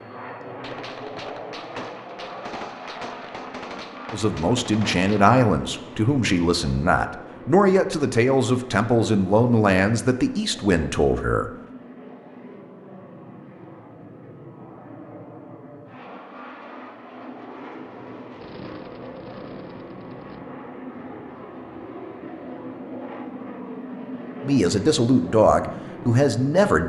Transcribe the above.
Of most enchanted islands, to whom she listened not, nor yet to the tales of temples in lone lands that the east wind told her. Me as a dissolute dog who has never